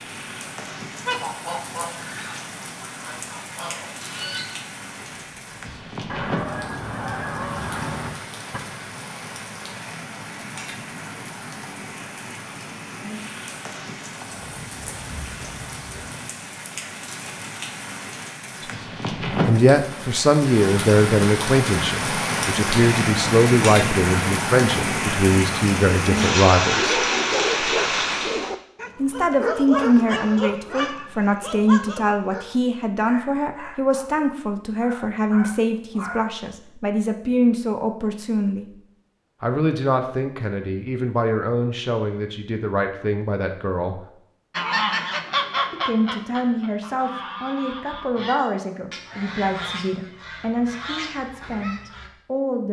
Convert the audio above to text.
And yet, for some years, there had been an acquaintanceship, which appeared to be slowly ripening into a friendship between these two very different rivals. Instead of thinking her ungrateful for not staying to tell what he had done for her, he was thankful to her for having saved his blushes by disappearing so opportunely. I really do not think, Kennedy, even by your own showing that you did the right thing by that girl. She came to tell me herself only a couple of hours ago, replied Subira, and as he had spent all the